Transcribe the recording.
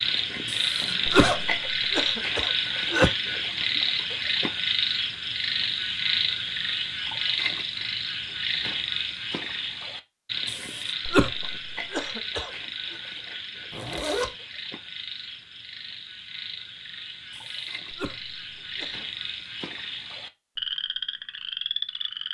(no speech)